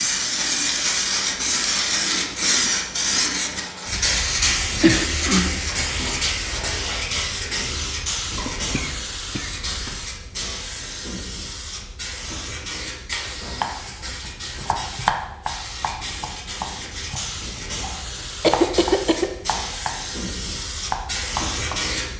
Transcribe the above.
(no speech)